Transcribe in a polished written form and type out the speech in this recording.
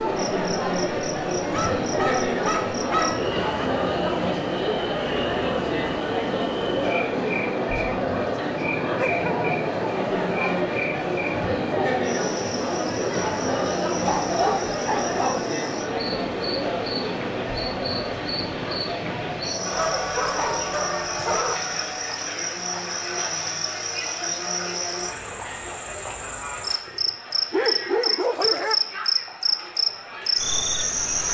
(no speech)